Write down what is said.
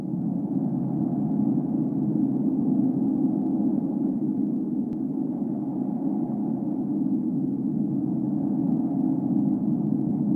(no speech)